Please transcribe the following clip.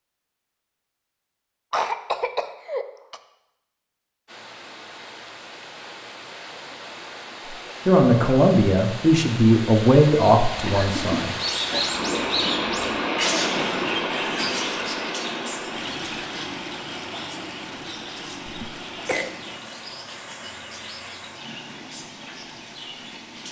Here on the Columbia, we should be away off to one side.